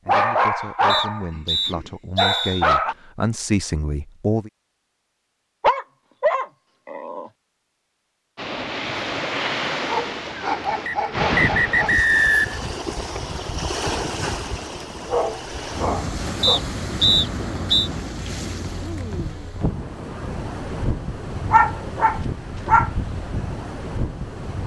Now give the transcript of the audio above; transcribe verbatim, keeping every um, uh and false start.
and in the bitter autumn wind they flutter almost gaily, unceasingly, all the